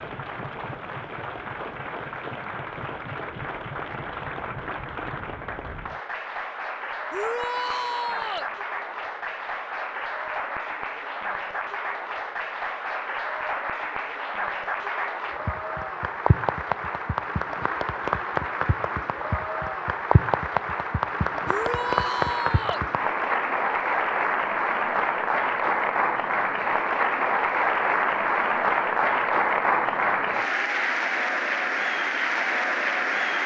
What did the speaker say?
(no speech)